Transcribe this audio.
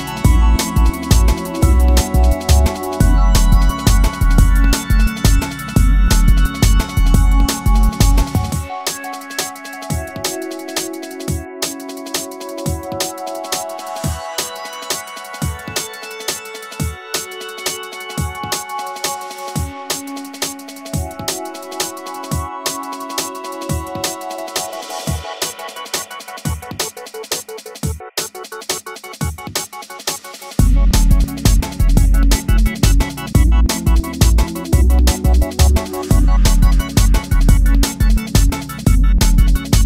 (no speech)